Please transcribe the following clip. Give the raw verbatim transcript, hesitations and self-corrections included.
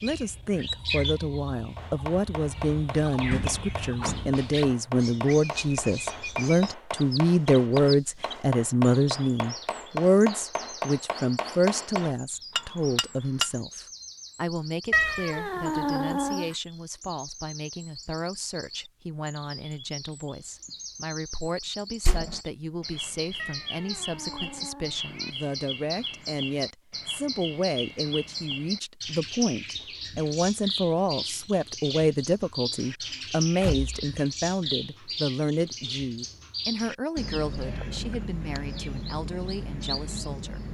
Let us think for a little while of what was being done with the scriptures in the days when the Lord Jesus learnt to read their words at his mother's knee, words which from first to last told of himself. I will make it clear that the denunciation was false by making a thorough search, he went on in a gentle voice. My report shall be such that you will be safe from any subsequent suspicion. The direct and yet simple way in which he reached the point, and once and for all swept away the difficulty, amazed and confounded the learned Jew. In her early girlhood, she had been married to an elderly and jealous soldier.